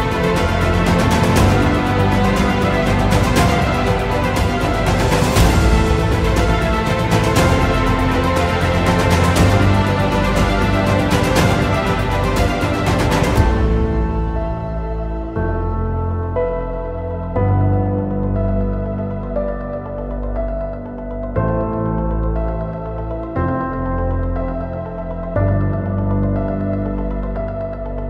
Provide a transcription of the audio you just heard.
(no speech)